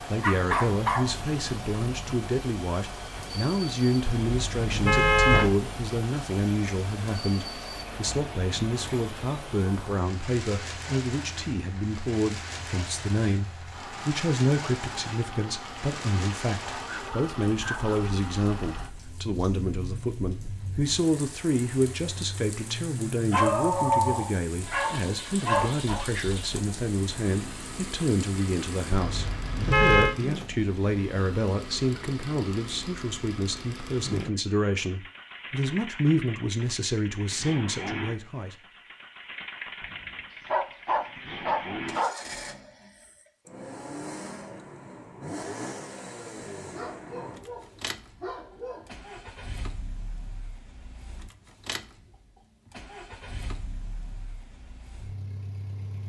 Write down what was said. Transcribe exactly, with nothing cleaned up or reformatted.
Lady Arabella, whose face had blanched to a deadly white, now resumed her ministrations at the tea-board as though nothing unusual had happened. The slop basin was full of half-burned brown paper over which tea had been poured, hence the name, which has no cryptic significance, but only fact. Both managed to follow his example, to the wonderment of the footman, who saw the three who had just escaped a terrible danger walking together gaily, as, under the guiding pressure of Sir Nathaniel's hand, they turned to re-enter the house. To her, the attitude of Lady Arabella seemed compounded of social sweetness and personal consideration, but as much movement was necessary to ascend such a great height.